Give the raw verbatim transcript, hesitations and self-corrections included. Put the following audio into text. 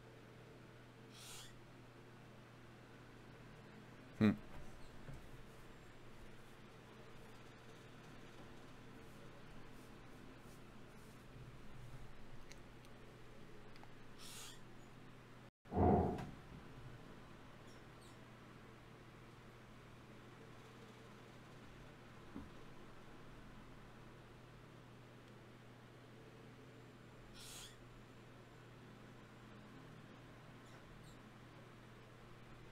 Hm.